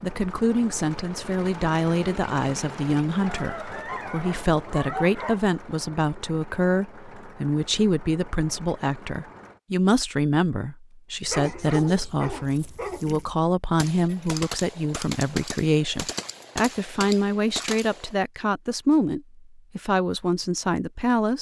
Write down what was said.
The concluding sentence fairly dilated the eyes of the young hunter, for he felt that a great event was about to occur, in which he would be the principal actor. "You must remember," she said, "that in this offering you will call upon him who looks at you from every creation." "I could find my way straight up to that cot this moment, if I was once inside the palace,"